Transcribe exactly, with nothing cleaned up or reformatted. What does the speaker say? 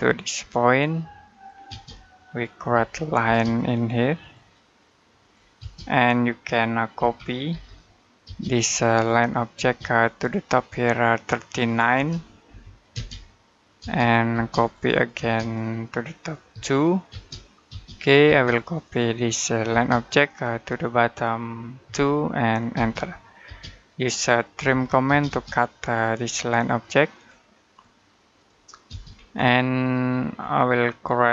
to this point, we create a line in here, and you can uh, copy this uh, line object uh, to the top here, uh, thirty-nine, and copy again to the top two. Okay, I will copy this uh, line object uh, to the bottom two and enter. Use a trim command to cut uh, this line object, and I will correct